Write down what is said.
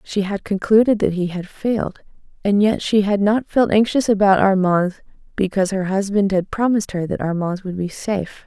She had concluded that he had failed, and yet she had not felt anxious about Armand because her husband had promised her that Armand would be safe.